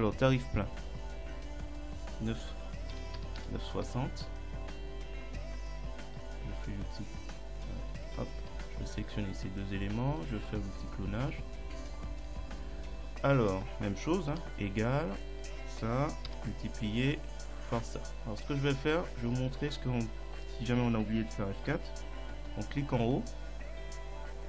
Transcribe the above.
Alors tarif plein 9,60. Je fais le petit, hop, je sélectionne ces deux éléments, je fais le petit clonage. Alors même chose, hein, égal ça multiplié par ça. Alors ce que je vais faire, je vais vous montrer ce que si jamais on a oublié de faire F4, on clique en haut